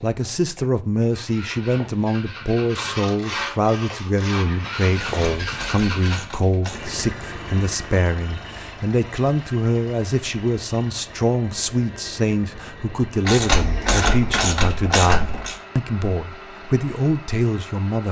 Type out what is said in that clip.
Like a sister of mercy, she went among the poor souls crowded together in the great halls, hungry, cold, sick, and despairing, and they clung to her as if she were some strong, sweet saint who could deliver them or teach them how to die. Like a boy, with the old tales your mother